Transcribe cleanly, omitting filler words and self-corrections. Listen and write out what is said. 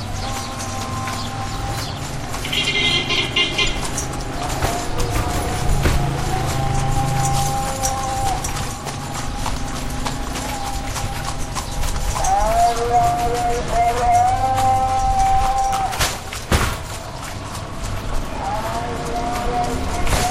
(no speech)